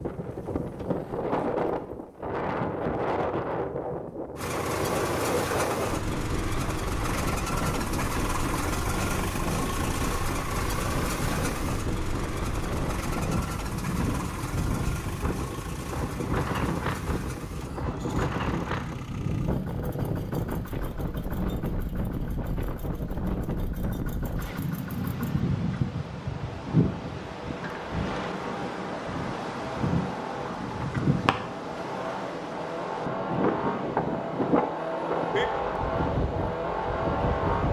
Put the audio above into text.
(no speech)